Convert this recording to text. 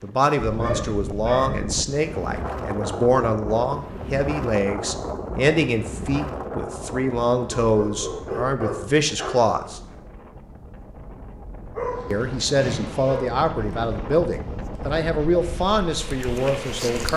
The body of the monster was long and snake-like and was borne on long, heavy legs, ending in feet with 3 long toes, armed with vicious claws. He said as he followed the operative out of the building, "But I have a real fondness for your worthless old car."